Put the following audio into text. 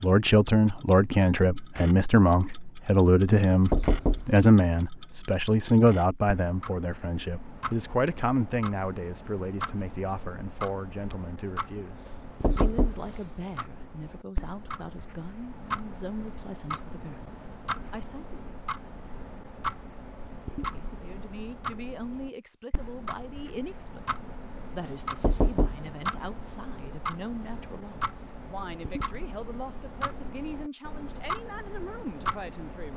Lord Chiltern, Lord Cantrip, and Mr. Monk had alluded to him as a man specially singled out by them for their friendship. It is quite a common thing nowadays for ladies to make the offer and for gentlemen to refuse. He lives like a bear, never goes out without his gun, and is only pleasant with the girls. I said this appeared to me to be only explicable by the inexplicable. That is to say, by an event outside of known natural laws. Wine and Victory held aloft the purse of guineas and challenged any man in the room to fight him 3